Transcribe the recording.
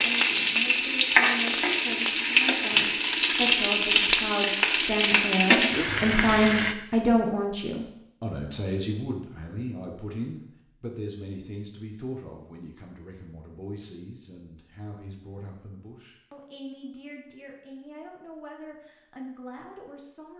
That girl just called Stan Sale. And fine, I don't want you. I don't say as you would, Hayley, I put in. But there's many things to be thought of when you come to reckon what a boy sees and how he's brought up in the bush. Oh, Amy, dear Amy, I don't know whether I'm glad or sorry.